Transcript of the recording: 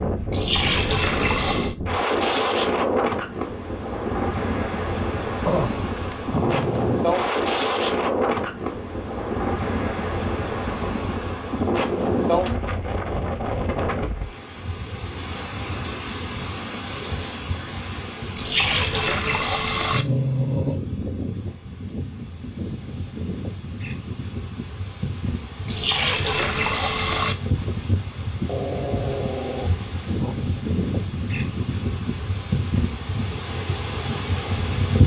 (no speech)